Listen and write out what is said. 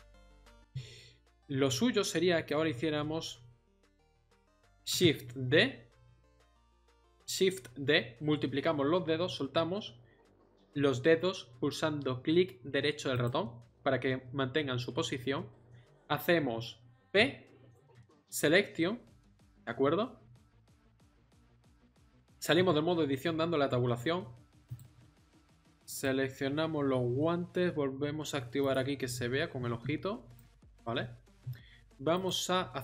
Lo suyo sería que ahora hiciéramos Shift D, multiplicamos los dedos, soltamos los dedos pulsando clic derecho del ratón para que mantengan su posición. Hacemos P, Selection, ¿de acuerdo? Salimos del modo edición dando la tabulación. Seleccionamos los guantes, volvemos a activar aquí que se vea con el ojito, ¿vale? Vamos a